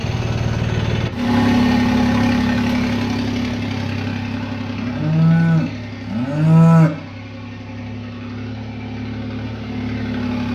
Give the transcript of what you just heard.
(no speech)